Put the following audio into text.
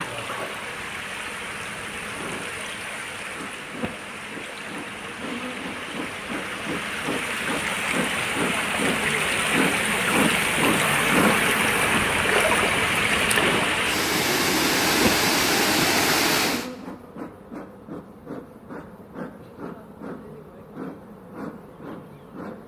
(no speech)